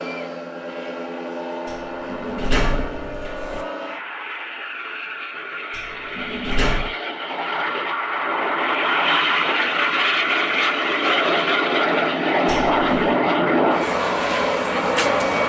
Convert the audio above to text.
(no speech)